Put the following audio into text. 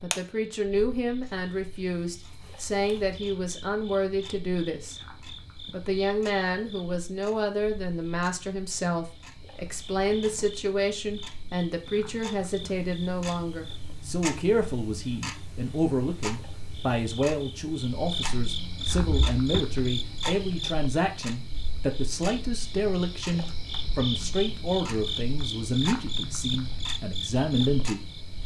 But the preacher knew him and refused, saying that he was unworthy to do this. But the young man, who was no other than the master himself, explained the situation, and the preacher hesitated no longer. So careful was he in overlooking, by his well-chosen officers, civil and military, every transaction, that the slightest dereliction from the straight order of things was immediately seen and examined into.